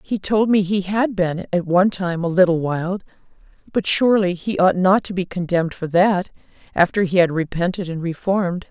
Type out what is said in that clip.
He told me he had been, at one time, a little wild, but surely he ought not to be condemned for that, after he had repented and reformed.